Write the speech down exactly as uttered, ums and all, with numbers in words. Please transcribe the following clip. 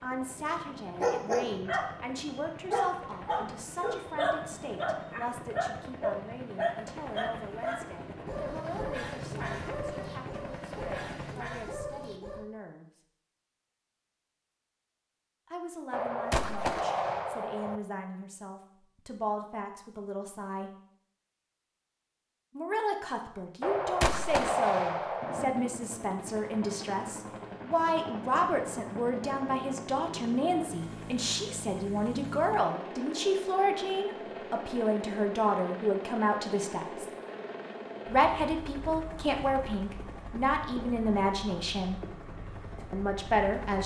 On Saturday, it rained, and she worked herself up into such a frantic state lest it should keep on raining until and over Wednesday. However, her son was to have to look straight by way of steadying her nerves. I was eleven last March, said Anne, resigning herself to bald facts with a little sigh. Marilla Cuthbert, you don't say so, said Missus Spencer in distress. Why, Robert sent word down by his daughter Nancy, and she said you wanted a girl, didn't she, Flora Jane? Appealing to her daughter, who had come out to the steps. Red-headed people can't wear pink, not even in imagination. And much better, as